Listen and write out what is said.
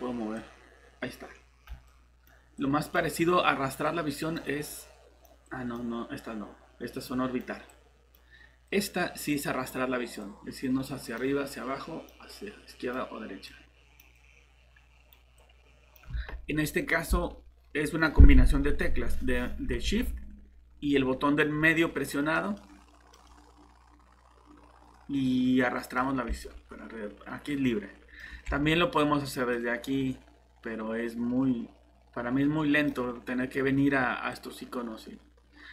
Puedo mover. Ahí está. Lo más parecido a arrastrar la visión es... Ah, no, esta no. Esta es una orbitar. Esta sí es arrastrar la visión. Es irnos hacia arriba, hacia abajo, hacia izquierda o derecha. En este caso es una combinación de teclas de Shift y el botón del medio presionado. Y arrastramos la visión. Aquí es libre. También lo podemos hacer desde aquí, pero es muy... Para mí es muy lento tener que venir a estos iconos. ¿Sí?